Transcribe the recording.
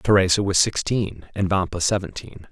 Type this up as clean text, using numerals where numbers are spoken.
Teresa was 16 and Vampa 17.